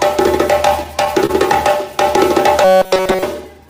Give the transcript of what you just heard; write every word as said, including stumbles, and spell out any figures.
(no speech)